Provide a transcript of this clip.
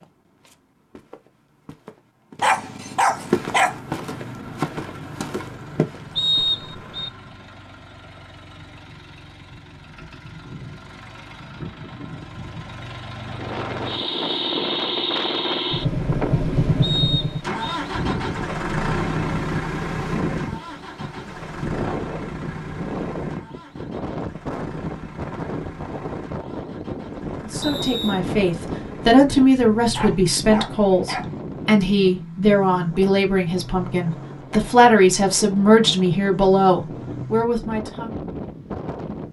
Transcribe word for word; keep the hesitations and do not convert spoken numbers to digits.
So take my faith, that unto me the rest would be spent coals. And he, thereon, belabouring his pumpkin, the flatteries have submerged me here below, wherewith my tongue